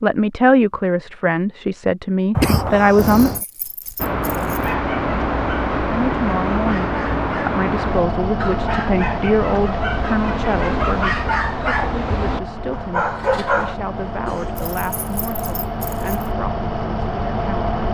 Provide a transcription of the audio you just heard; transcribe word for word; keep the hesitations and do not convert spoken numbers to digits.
"Let me tell you, clearest friend," she said to me, that I was on the only tomorrow morning at my disposal with which to thank dear old Colonel Chettles for his perfectly delicious Stilton, which we shall devour to the last morsel, and froth